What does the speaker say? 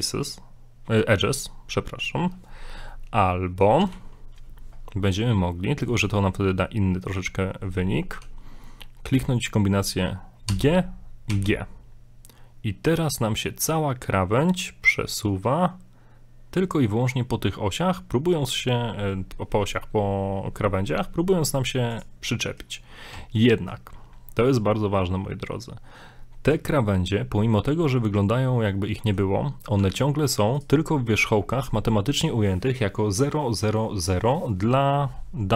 edges, przepraszam, albo będziemy mogli, tylko że to nam wtedy da inny troszeczkę wynik, kliknąć kombinację G, G. I teraz nam się cała krawędź przesuwa tylko i wyłącznie po tych osiach, próbując się, po krawędziach, próbując nam się przyczepić. Jednak, to jest bardzo ważne, moi drodzy, te krawędzie, pomimo tego, że wyglądają jakby ich nie było, one ciągle są tylko w wierzchołkach matematycznie ujętych jako 0, 0, 0 dla